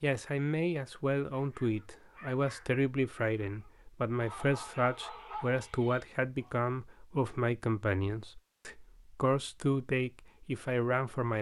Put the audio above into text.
Yes, I may as well own to it. I was terribly frightened, but my first thoughts were as to what had become of my companions. Course to take if I ran for my